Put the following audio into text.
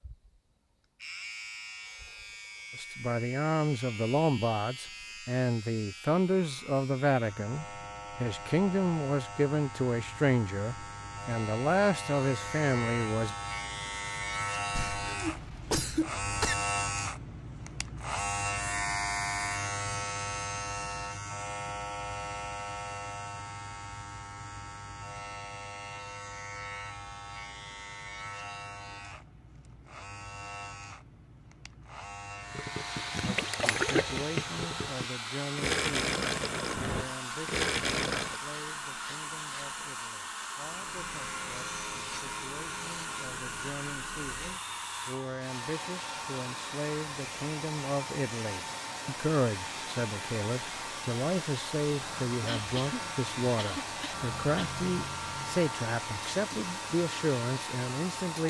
By the arms of the Lombards and the thunders of the Vatican, his kingdom was given to a stranger, and the last of his family was of the German people were ambitious to enslave the kingdom of Italy. Far different was the situation of the German Caesars, who were ambitious to enslave the kingdom of Italy. Courage, said the Caliph. Your life is safe till you have drunk this water. The crafty satrap accepted the assurance and instantly